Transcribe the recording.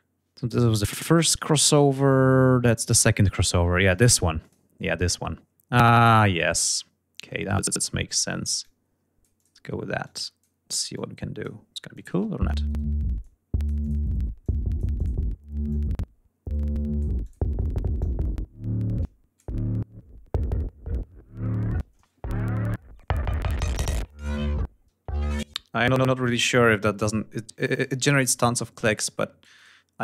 So this was the first crossover. That's the second crossover. Yeah, this one. Yeah, this one. Ah, yes. Okay, now this makes sense. Let's go with that. Let's see what we can do. It's going to be cool or not. I'm not really sure if that doesn't... It generates tons of clicks, but